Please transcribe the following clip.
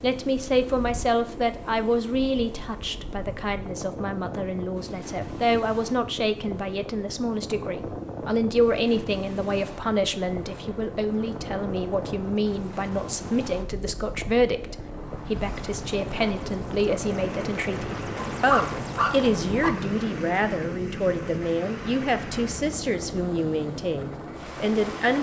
Let me say for myself that I was really touched by the kindness of my mother in law's letter, though I was not shaken by it in the smallest degree. I'll endure anything in the way of punishment, if you will only tell me what you mean by not submitting to the Scotch Verdict." He backed his chair penitently as he made that entreaty. "Oh, it is your duty rather," retorted the man. "You have 2 sisters whom you maintain, and an